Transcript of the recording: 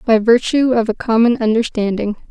by virtue of a common understanding.